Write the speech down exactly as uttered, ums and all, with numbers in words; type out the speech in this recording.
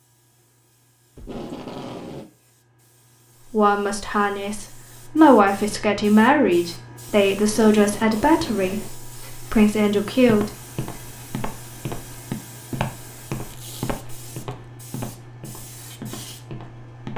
One must harness. My wife is getting married. They, the soldiers at the battery. Prince Andrew killed.